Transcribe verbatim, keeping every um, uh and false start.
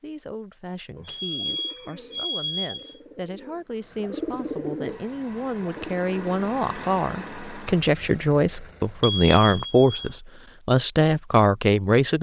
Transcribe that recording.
These old-fashioned keys are so immense that it hardly seems possible that any one would carry one off far, conjectured Joyce. From the armed forces, a staff car came racing